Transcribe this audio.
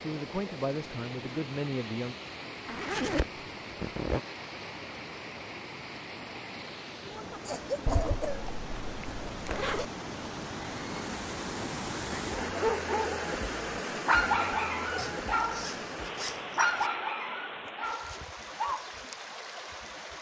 She was acquainted by this time with a good many of the young...